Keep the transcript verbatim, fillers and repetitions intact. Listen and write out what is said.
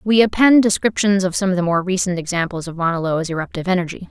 We append descriptions of some of the more recent examples of Mauna Loa's eruptive energy.